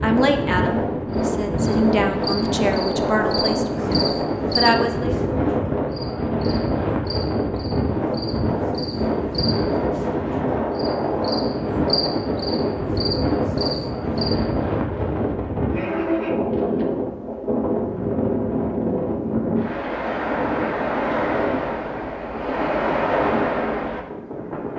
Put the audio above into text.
"I'm late, Adam," he said, sitting down on the chair which Bartle placed for him. "But I was late."